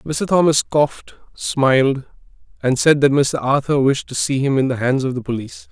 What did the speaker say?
Mr. Thomas coughed, smiled, and said that Mr. Arthur wished to see him in the hands of the police.